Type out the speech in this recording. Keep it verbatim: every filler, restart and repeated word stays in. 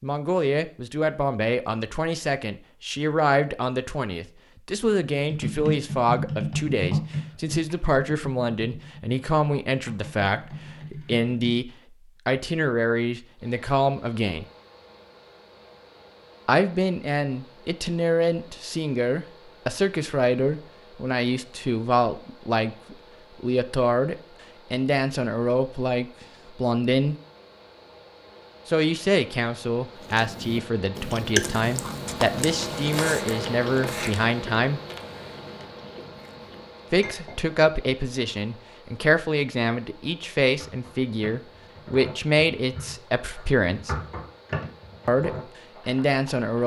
Mongolia was due at Bombay on the twenty-second. She arrived on the twentieth. This was a gain to Phileas Fogg of two days since his departure from London, and he calmly entered the fact in the itineraries in the column of gain. I've been an itinerant singer, a circus rider, when I used to vault like Leotard and dance on a rope like Blondin. So you say, Council, asked he for the twentieth time, that this steamer is never behind time? Fix took up a position and carefully examined each face and figure which made its appearance and dance on a rope.